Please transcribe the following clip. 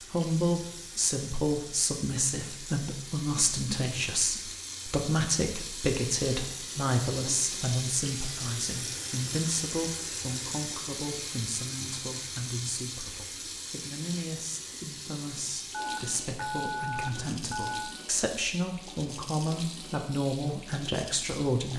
Humble, simple, submissive and unostentatious. Dogmatic, bigoted, libellous and unsympathising. Invincible, unconquerable, insurmountable and insuperable. Ignominious, infamous, despicable and contemptible. Exceptional, uncommon, abnormal and extraordinary.